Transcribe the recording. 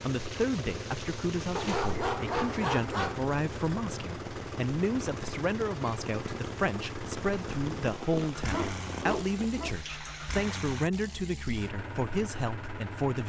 On the third day after Kutuzov's report, a country gentleman arrived from Moscow, and news of the surrender of Moscow to the French spread through the whole town. Out leaving the church, thanks were rendered to the Creator for his help and for the